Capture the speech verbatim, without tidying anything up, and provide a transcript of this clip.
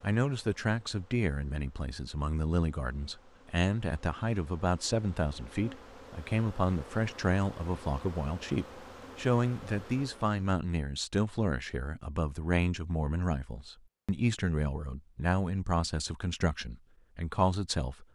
I noticed the tracks of deer in many places among the lily gardens, and at the height of about seven thousand feet, I came upon the fresh trail of a flock of wild sheep, showing that these fine mountaineers still flourish here above the range of Mormon rifles. An Eastern Railroad, now in process of construction, and calls itself